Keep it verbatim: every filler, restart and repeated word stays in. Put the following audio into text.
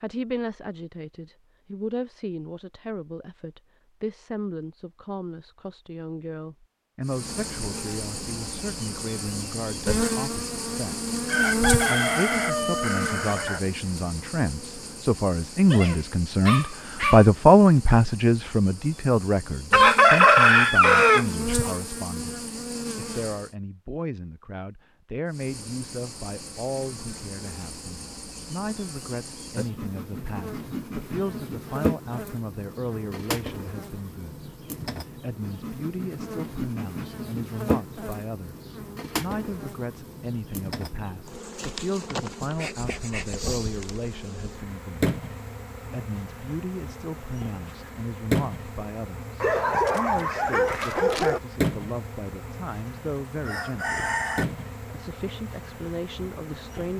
Had he been less agitated, he would have seen what a terrible effort this semblance of calmness cost the young girl. Emma's sexual curiosity was certainly created in regard to the opposite sex. I am able to supplement his observations on trance, so far as England is concerned, by the following passages from a detailed record sent to me by an English correspondent. If there are any boys in the crowd, they are made use of by all who care to have them. Neither regrets anything of the past, but feels that the final outcome of their earlier relation has been good. Edmund's beauty is still pronounced and is remarked by others. Neither regrets anything of the past, but feels that the final outcome of their earlier relation has been good. Edmund's beauty is still pronounced and is remarked by others. Emily states that he practices the love bite at times, though very gently. A sufficient explanation of the strange